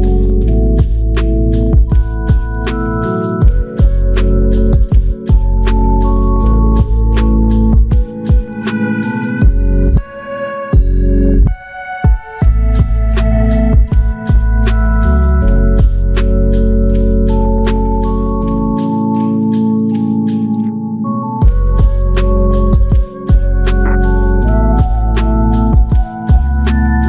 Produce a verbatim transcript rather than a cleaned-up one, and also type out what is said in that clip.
(no speech)